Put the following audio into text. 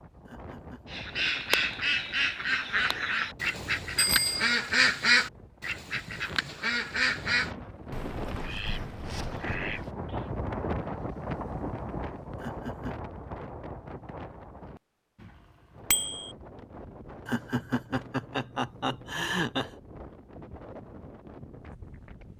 (no speech)